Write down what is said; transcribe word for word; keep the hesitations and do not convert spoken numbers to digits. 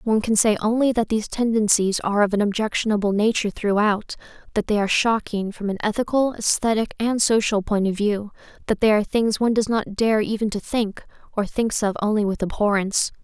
One can say only that these tendencies are of an objectionable nature throughout, that they are shocking from an ethical, aesthetic, and social point of view, that they are things one does not dare even to think, or thinks of only with abhorrence.